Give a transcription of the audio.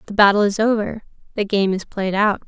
The battle is over. The game is played out.